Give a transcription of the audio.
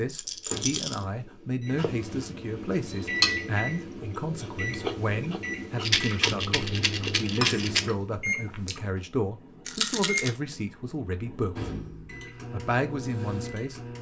this, he and I made no haste to secure places, and, in consequence, when, having finished our coffee, we leisurely strolled up and opened the carriage door, we saw that every seat was already booked. A bag was in one space,